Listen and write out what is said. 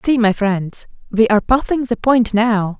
See, my friends, we are passing the point now.